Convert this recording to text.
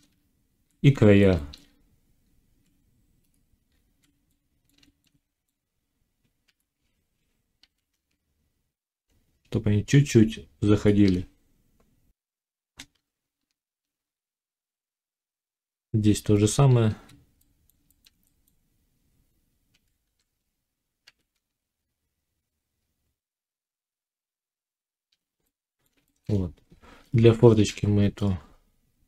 Ikea. Чтобы они чуть-чуть заходили. Здесь то же самое. Вот. Для форточки мы эту